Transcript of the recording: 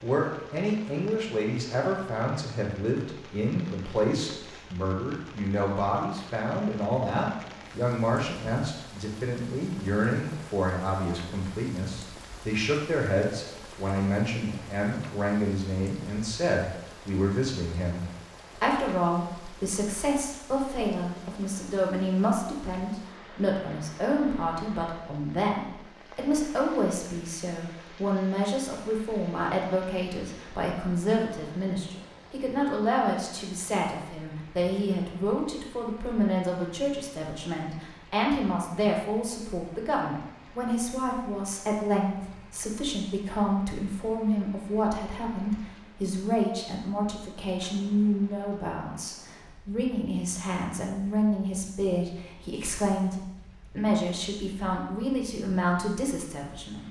Were any English ladies ever found to have lived in the place murdered? You know, bodies found and all that? Young Marsh asked, diffidently, yearning for an obvious completeness. They shook their heads when I mentioned M. Rangan's name and said we were visiting him. After all, the success or failure of Mr. Daubeny must depend not on his own party, but on them. It must always be so when measures of reform are advocated by a conservative ministry. He could not allow it to be said of him that he had voted for the permanence of the church establishment, and he must therefore support the government. When his wife was at length sufficiently calm to inform him of what had happened, his rage and mortification knew no bounds. Wringing his hands and rending his beard, he exclaimed, measures should be found really to amount to disestablishment.